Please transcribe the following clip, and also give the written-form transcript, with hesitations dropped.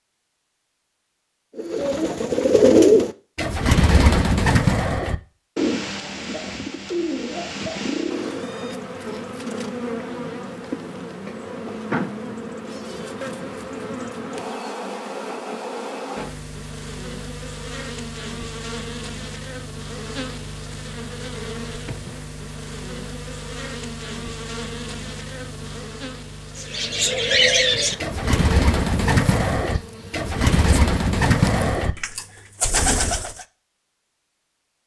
(no speech)